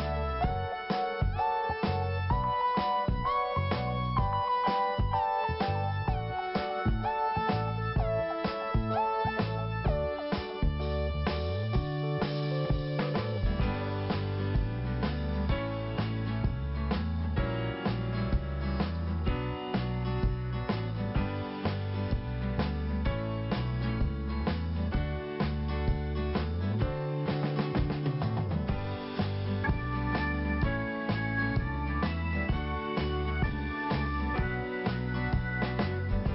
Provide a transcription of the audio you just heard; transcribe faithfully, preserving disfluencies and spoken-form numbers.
(no speech)